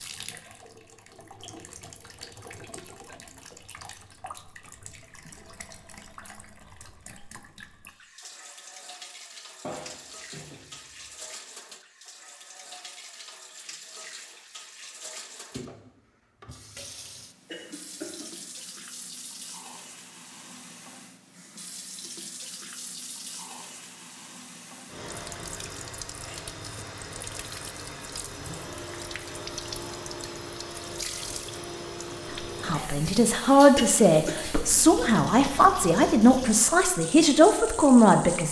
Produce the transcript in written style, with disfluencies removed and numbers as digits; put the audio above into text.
It is hard to say. Somehow I fancy I did not precisely hit it off with Conrad, because